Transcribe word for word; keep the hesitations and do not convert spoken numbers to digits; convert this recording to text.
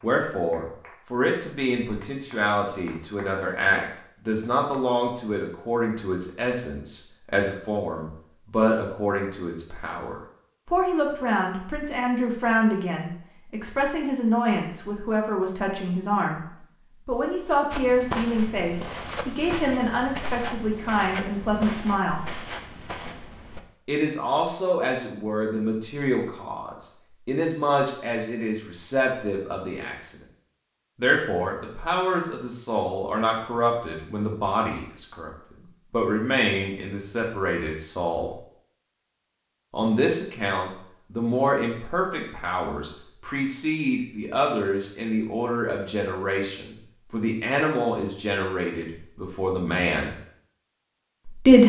Wherefore, for it to be in potentiality to another act does not belong to it according to its essence as a form, but according to its power. Before he looked round, Prince Andrew frowned again, expressing his annoyance with whoever was touching his arm. But when he saw Pierre's beaming face, he gave him an unexpectedly kind and pleasant smile. It is also as it were the material cause, inasmuch as it is receptive of the accident. Therefore the powers of the soul are not corrupted when the body is corrupted, but remain in the separated soul. On this account the more imperfect powers precede the others in the order of generation, for the animal is generated before the man. Did